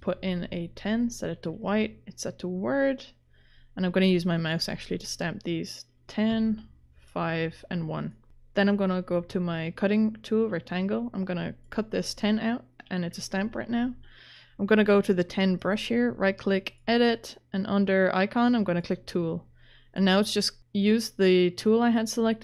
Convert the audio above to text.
put in a 10, set it to white, it's set to word, and I'm going to use my mouse actually to stamp these 10, 5, and 1. Then I'm going to go up to my cutting tool, rectangle. I'm going to cut this 10 out, and it's a stamp right now. I'm going to go to the 10 brush here, right click, edit, and under icon I'm going to click tool. And now it's just use the tool I had selected